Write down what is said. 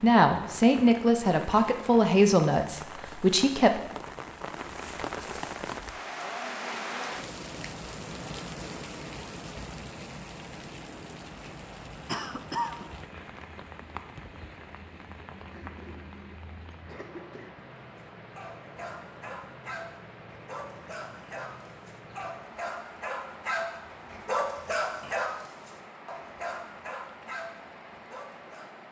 Now St. Nicholas had a pocket full of hazelnuts, which he kept